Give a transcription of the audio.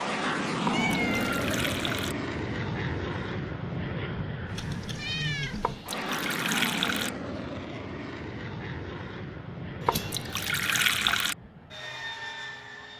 (no speech)